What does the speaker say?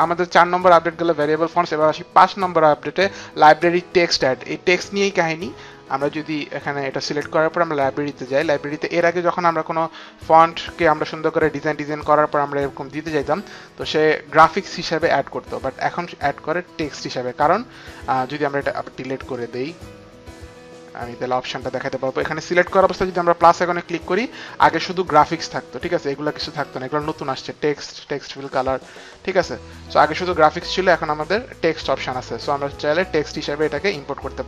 আমাদের 4 number update গেল variable fonts. এবার আসি 5 নম্বর আপডেটে লাইব্রেরি টেক্সট অ্যাড। এই টেক্সট নিয়েই কাহিনী। আমরা যদি এখানে এটা সিলেক্ট করার পর আমরা লাইব্রেরিতে যাই, লাইব্রেরিতে এর আগে যখন আমরা কোনো ফন্টকে আমরা সুন্দর করে ডিজাইন করার পর আমরা এরকম দিতে যাইতাম, তো সে গ্রাফিক্স হিসাবে অ্যাড করতো, বাট এখন অ্যাড করে টেক্সট হিসাবে। কারণ যদি আমরা এটা ডিলিট করে দেই, আমি তাহলে অপশনটা দেখাতে পারবো। এখানে সিলেক্ট করার অবস্থায় যদি আমরা প্লাস আইকনে ক্লিক করি, আগে শুধু গ্রাফিক্স থাকতো, ঠিক আছে, এগুলো কিছু থাকতো না, এগুলো নতুন আসছে, টেক্সট ফিল কালার, ঠিক আছে। সো আগে শুধু গ্রাফিক্স ছিল, এখন আমাদের টেক্সট অপশন আছে। সো আমরা চাইলে টেক্সট হিসাবে এটাকে ইম্পোর্ট করতে